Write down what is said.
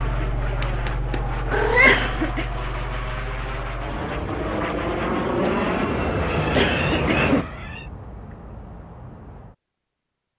(no speech)